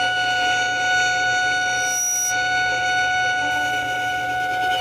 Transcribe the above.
(no speech)